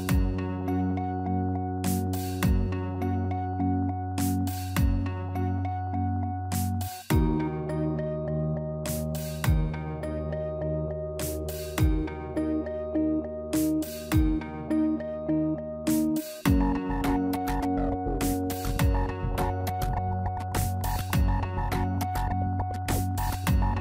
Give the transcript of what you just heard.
(no speech)